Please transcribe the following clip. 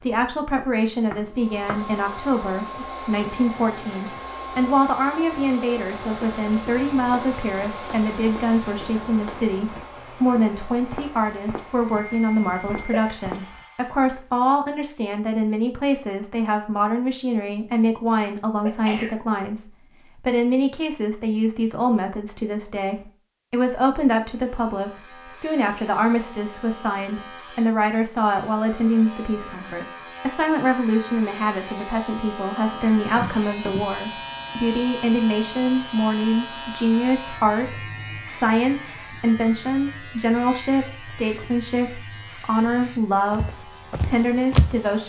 The actual preparation of this began in October 1914, and while the army of the invaders was within 30 miles of Paris and the big guns were shaking the city, more than 20 artists were working on the marvelous production. Of course, all understand that in many places they have modern machinery and make wine along scientific lines, but in many cases they use these old methods to this day. It was opened up to the public soon after the armistice was signed, and the writer saw it while attending the peace conference. A silent revolution in the habits of the peasant people has been the outcome of the war. Beauty, indignation, mourning, genius, art, science, invention, generalship, statesmanship, honor, love, tenderness, devotion,